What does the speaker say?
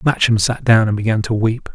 Matcham sat down and began to weep.